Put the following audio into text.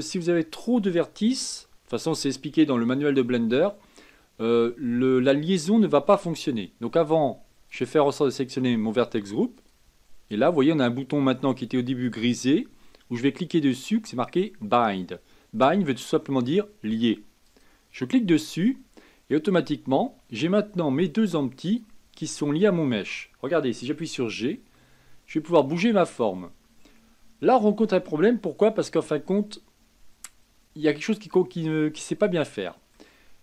Si vous avez trop de vertices, de toute façon c'est expliqué dans le manuel de Blender, la liaison ne va pas fonctionner. Donc avant, je vais faire en sorte de sélectionner mon vertex group. Et là, vous voyez, on a un bouton maintenant qui était au début grisé, où je vais cliquer dessus, que c'est marqué Bind. Bind veut tout simplement dire lier. Je clique dessus, et automatiquement, j'ai maintenant mes deux empties qui sont liés à mon mesh. Regardez, si j'appuie sur G, je vais pouvoir bouger ma forme. Là, on rencontre un problème. Pourquoi? Parce qu'en fin de compte, il y a quelque chose qui ne sait pas bien faire.